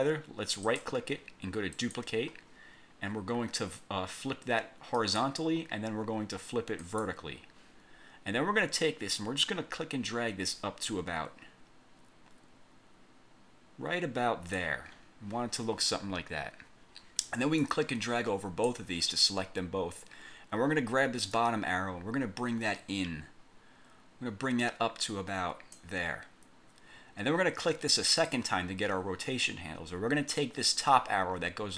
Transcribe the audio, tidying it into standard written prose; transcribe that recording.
Let's right click it and go to duplicate, and we're going to flip that horizontally, and then we're going to flip it vertically. And then we're going to take this and we're just going to click and drag this up to about right about there. We want it to look something like that. And then we can click and drag over both of these to select them both. And we're going to grab this bottom arrow and we're going to bring that in. We're going to bring that up to about there. And then we're going to click this a second time to get our rotation handles. Or we're going to take this top arrow that goes